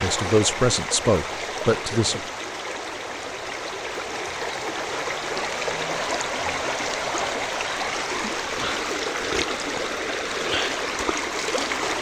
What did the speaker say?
of those present spoke, but to the